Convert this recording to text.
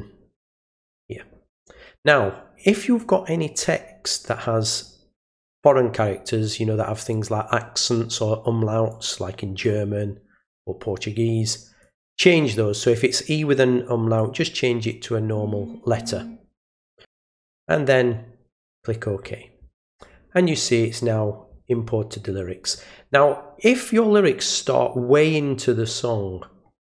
here. Now, if you've got any text that has foreign characters, you know, that have things like accents or umlauts, like in German or Portuguese, change those. So if it's E with an umlaut, just change it to a normal letter. And then click OK. And you see it's now imported the lyrics. Now, if your lyrics start way into the song,